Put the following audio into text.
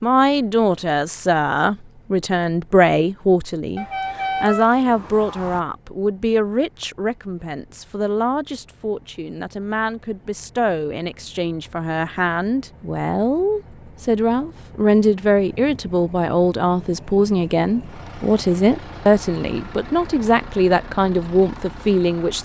"My daughter, sir," returned Bray haughtily, "as I have brought her up, would be a rich recompense for the largest fortune that a man could bestow in exchange for her hand." "Well," said Ralph, rendered very irritable by old Arthur's pausing again, "what is it?" "Certainly, but not exactly that kind of warmth of feeling which